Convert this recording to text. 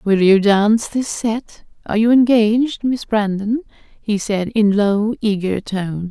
"Will you dance this set? Are you engaged, Miss Brandon?" he said in low, eager tone.